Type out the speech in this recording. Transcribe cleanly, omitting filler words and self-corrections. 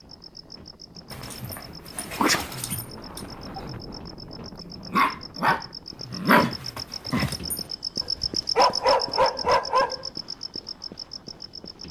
(no speech)